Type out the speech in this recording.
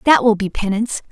That will be penance.